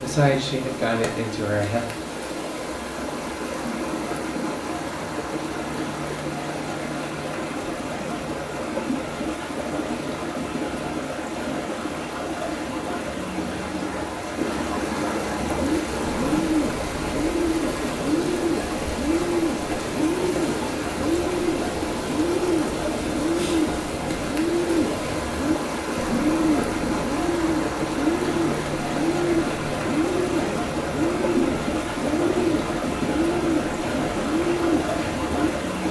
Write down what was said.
Besides, she had got it into her head.